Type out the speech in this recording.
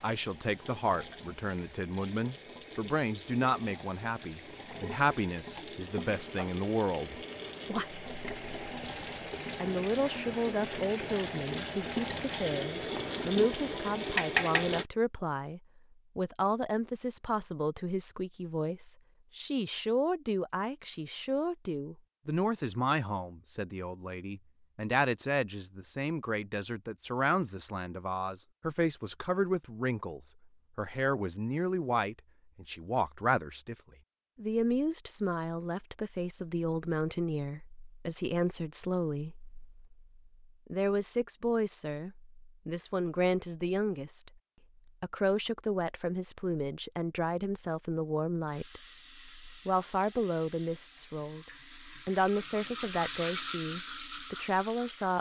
I shall take the heart, returned the Tin Woodman, for brains do not make one happy, and happiness is the best thing in the world. What? And the little shriveled-up old hillsman who keeps the fair removed his cob pipe long enough to reply, with all the emphasis possible to his squeaky voice, "She sure do, Ike, she sure do." "The North is my home," said the old lady, "and at its edge is the same great desert that surrounds this land of Oz." Her face was covered with wrinkles, her hair was nearly white, and she walked rather stiffly. The amused smile left the face of the old mountaineer as he answered slowly, "There was 6 boys, sir. This one Grant is the youngest." A crow shook the wet from his plumage and dried himself in the warm light, while far below the mists rolled, and on the surface of that gray sea the traveler saw